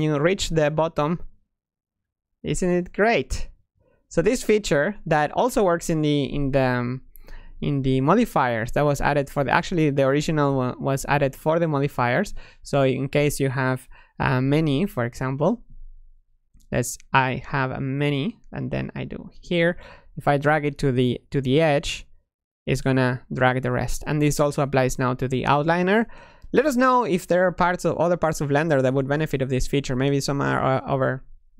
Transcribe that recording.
you reach the bottom. Isn't it great? So this feature that also works in the modifiers that was added for actually the original one was added for the modifiers. So in case you have many, for example, I have a many, and then I do here. If I drag it to the edge, it's gonna drag the rest. And this also applies now to the outliner. Let us know if there are other parts of Blender that would benefit of this feature. Maybe some are over